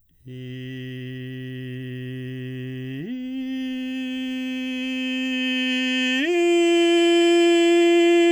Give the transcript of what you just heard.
(no speech)